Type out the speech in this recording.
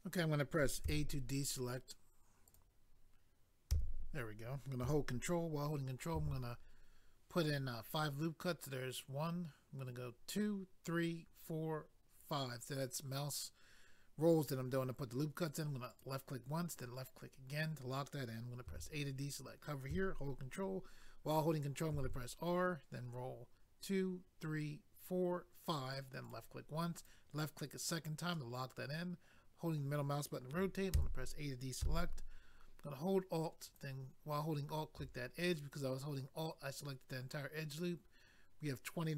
Okay, I'm going to press A to deselect. There we go. I'm going to hold control. While holding control, I'm going to put in 5 loop cuts. There's 1. I'm going to go 2, 3, 4, 5. So that's mouse rolls that I'm doing to put the loop cuts in. I'm going to left click once, then left click again to lock that in. I'm going to press A to deselect. Hover here, hold control. While holding control, I'm going to press R, then roll 2, 3, 4, 5, then left click once, left click a second time to lock that in. Holding the middle mouse button to rotate, I'm going to press A to deselect. I'm going to hold Alt, then while holding Alt, click that edge. Because I was holding Alt, I selected the entire edge loop. We have 20